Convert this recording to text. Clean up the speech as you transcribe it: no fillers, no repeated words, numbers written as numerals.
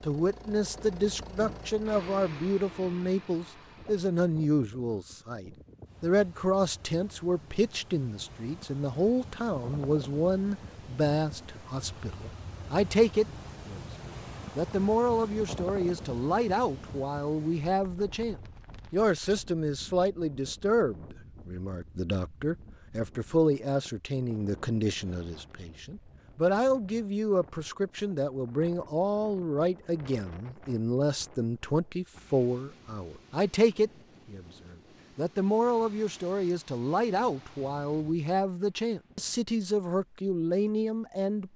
To witness the destruction of our beautiful maples is an unusual sight. The Red Cross tents were pitched in the streets, and the whole town was one vast hospital. I take it that the moral of your story is to light out while we have the chance. Your system is slightly disturbed, remarked the doctor, after fully ascertaining the condition of his patient. But I'll give you a prescription that will bring all right again in less than 24 hours. I take it, he observed, that the moral of your story is to light out while we have the chance. The cities of Herculaneum and